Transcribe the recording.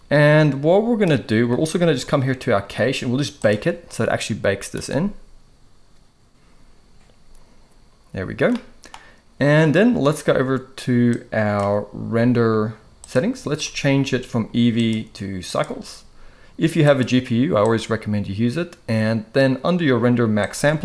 And what we're gonna do, we're also gonna just come here to our cache and we'll just bake it so it actually bakes this in. There we go. And then let's go over to our render settings. Let's change it from Eevee to cycles. If you have a GPU, I always recommend you use it. And then under your render max sample,